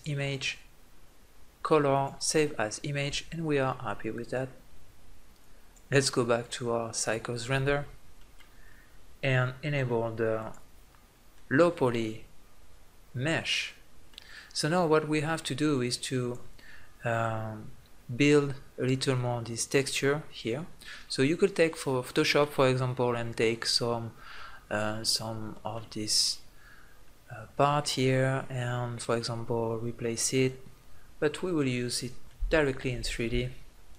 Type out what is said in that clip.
image, color, save as image, and we are happy with that. Let's go back to our Cycles render and enable the low poly mesh. So now what we have to do is to build a little more this texture here. So you could take for Photoshop, for example, and take some of this part here and, for example, replace it, but we will use it directly in 3D.